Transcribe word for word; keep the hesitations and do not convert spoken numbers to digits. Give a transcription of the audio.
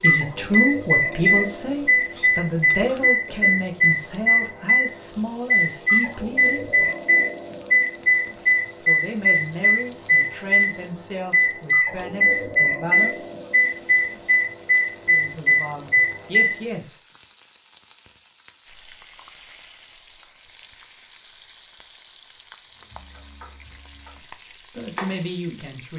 Is it true what people say, that the devil can make himself as small as he pleases? So they made merry and trained themselves with bayonets and butter into the bargain. Yes, yes. But maybe you can